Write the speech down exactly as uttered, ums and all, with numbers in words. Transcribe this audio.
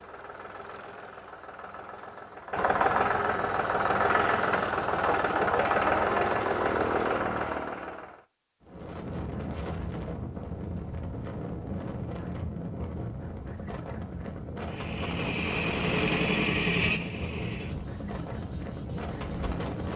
(no speech)